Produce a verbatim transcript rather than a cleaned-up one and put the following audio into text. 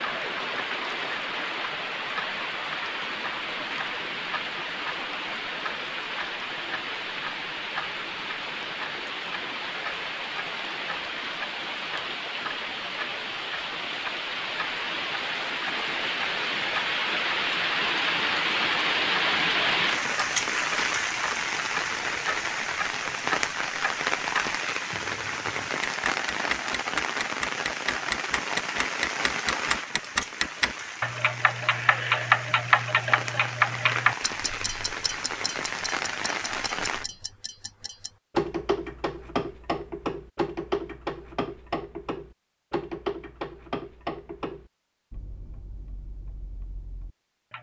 (no speech)